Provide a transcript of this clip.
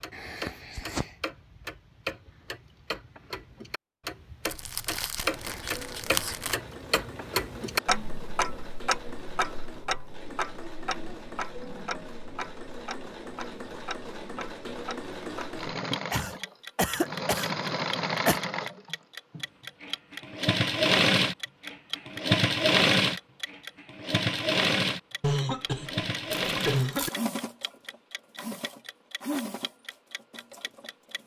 (no speech)